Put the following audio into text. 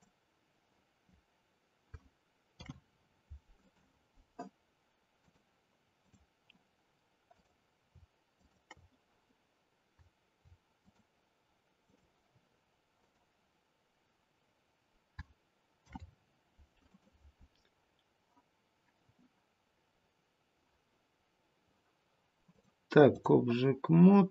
Так, Object Mode.